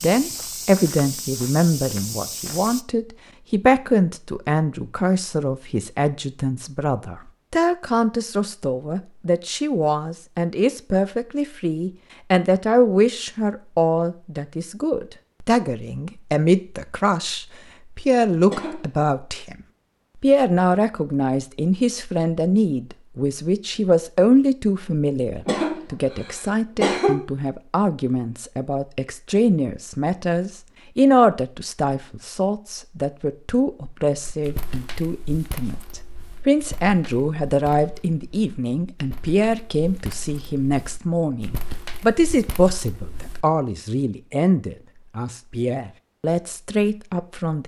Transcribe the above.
Then, evidently remembering what he wanted, he beckoned to Andrew Karkaroff, his adjutant's brother. "Tell Countess Rostova that she was and is perfectly free, and that I wish her all that is good." Staggering amid the crush, Pierre looked about him. Pierre now recognized in his friend a need with which he was only too familiar, to get excited and to have arguments about extraneous matters in order to stifle thoughts that were too oppressive and too intimate. Prince Andrew had arrived in the evening, and Pierre came to see him next morning. "But is it possible that all is really ended?" asked Pierre. "Let's straight up from the